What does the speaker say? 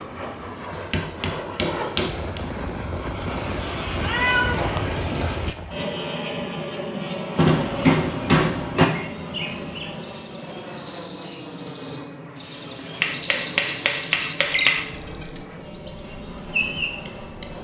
(no speech)